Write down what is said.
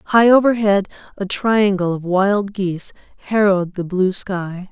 High overhead, a triangle of wild geese harrowed the blue sky.